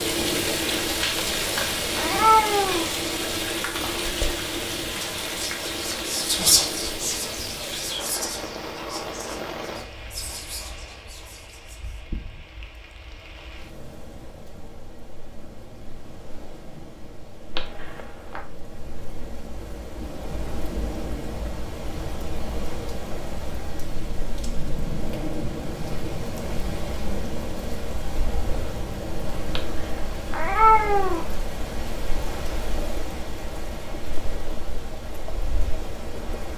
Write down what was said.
(no speech)